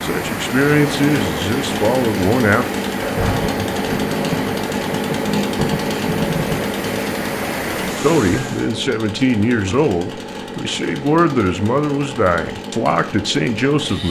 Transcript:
Such experiences just fall worn out. Tony, then 17 years old, received word that his mother was dying. Flocked at St. Joseph